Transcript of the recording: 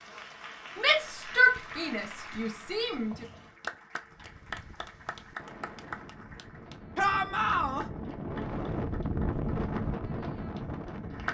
Mr. Penis, you seem to... Come on!